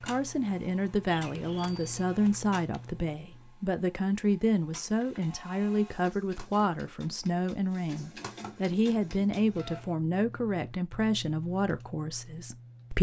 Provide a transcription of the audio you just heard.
Carson had entered the valley along the southern side of the bay, but the country then was so entirely covered with water from snow and rain that he had been able to form no correct impression of water courses.